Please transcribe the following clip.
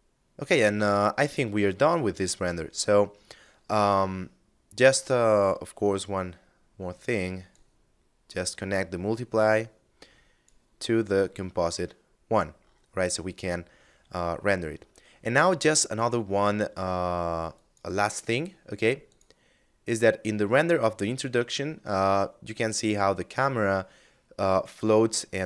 Okay, and I think we are done with this render. So just of course one more thing, just connect the multiply to the composite one, right? So we can render it. And now just another one, a last thing, okay, is that in the render of the introduction, you can see how the camera floats and